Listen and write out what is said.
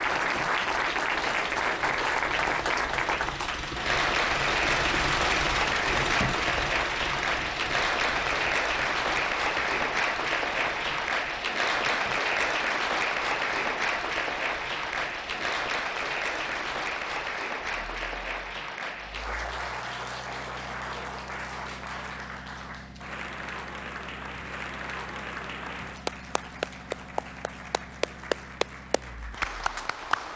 (no speech)